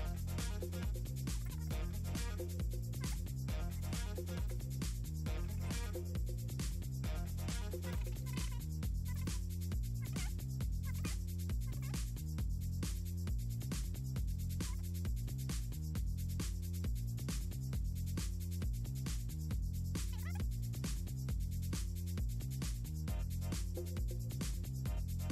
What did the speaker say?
(no speech)